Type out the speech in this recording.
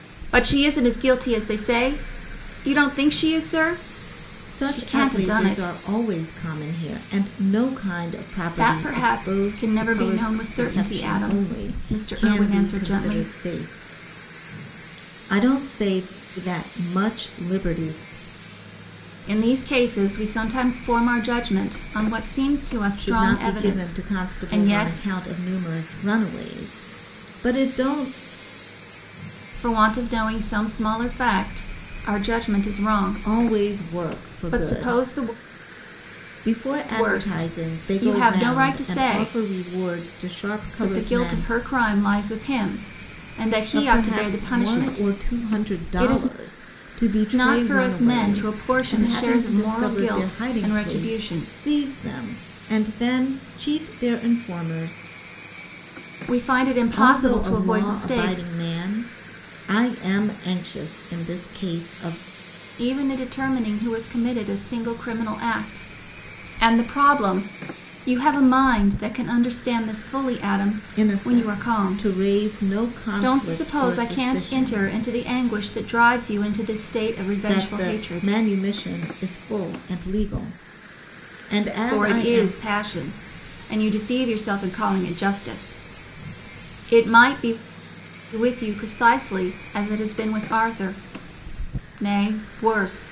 But she isn't as guilty as they say? You don't think she is, sir? Such outrages are always common here, and no kind of property that perhaps can never be known with certainty, Adam. Mr. Irwin answered gently. I don't say that much liberty. In these cases, we sometimes form our judgment on what seems to us strong evidence, to constables and yet, on account of numerous runaways. But it don't. For want of knowing some smaller fact, our judgment is wrong. Always work for good. But suppose the before advertising, they go have no right to say offer rewards to sharp-colored men. That the guilt of her crime lies with him, and that he ought to bear the punishment. $100 or $200 it is not for us men to apportion the shares of moral guilt and retribution. Seize them, and then cheat their informers. We find it impossible to avoid mistakes. Man, I am anxious in this case of even in determining who has committed a single criminal act. And the problem, you have a mind that can understand this fully, Adam, when you are calm. To raise no conflict. Don't suppose I can't enter into the anguish that drives you into this state of revengeful hatred. Manumission is full and legal. And as for it is passion, and you deceive yourself in calling it justice. It might be with you precisely as it has been with Arthur. Nay, worse.